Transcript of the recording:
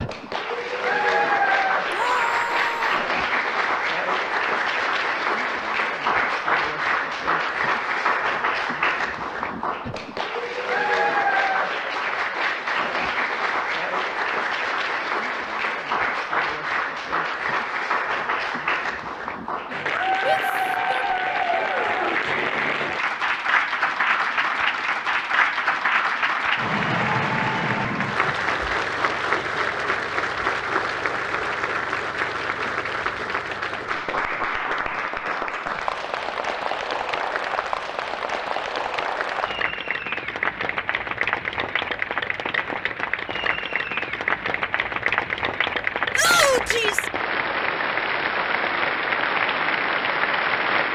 Jeez!